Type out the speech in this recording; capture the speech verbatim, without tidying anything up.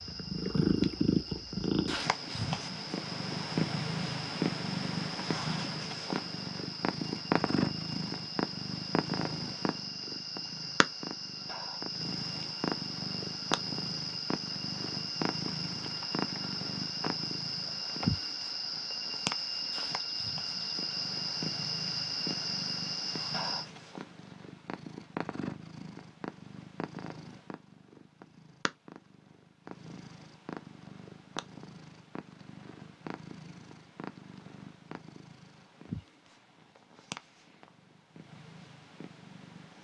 (no speech)